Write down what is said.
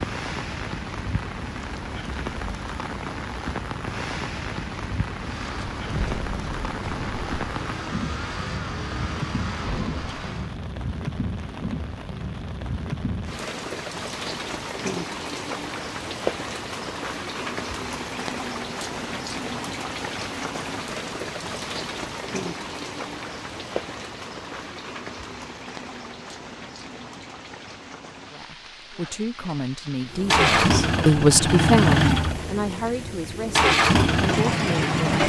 Were too common to need details. He was to be found, and I hurried to his rescue and brought him in.